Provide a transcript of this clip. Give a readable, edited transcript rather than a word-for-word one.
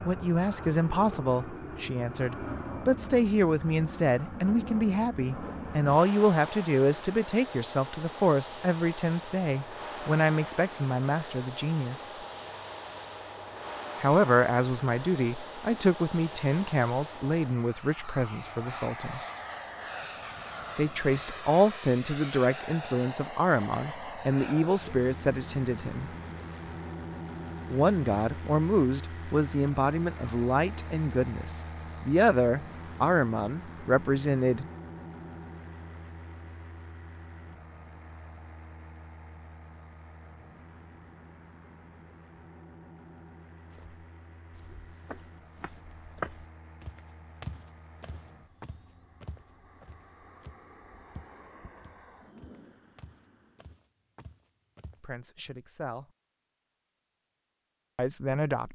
"What you ask is impossible," she answered, "but stay here with me instead, and we can be happy, and all you will have to do is to betake yourself to the forest every 10th day, when I am expecting my master the genius." However, as was my duty, I took with me 10 camels laden with rich presents for the Sultan. They traced all sin to the direct influence of Ahriman and the evil spirits that attended him. One god, Ormuzd, was the embodiment of light and goodness. The other, Ahriman, represented prince should excel than adopt.